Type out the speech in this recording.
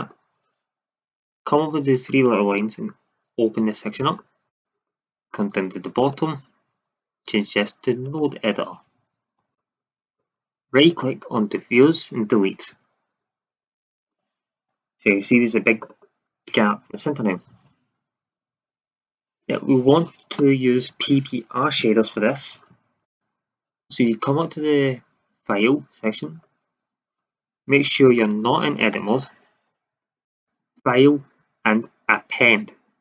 come up with the 3 little lines and open this section up. Come down to the bottom, change this to Node Editor. Right click onto Views and Delete. So you can see there's a big gap in the center now. Yeah, we want to use PPR shaders for this. So you come up to the File section, make sure you're not in edit mode, File and Append.